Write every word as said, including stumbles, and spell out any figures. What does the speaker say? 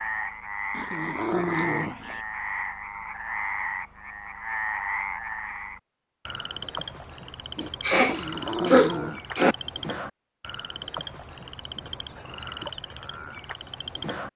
(no speech)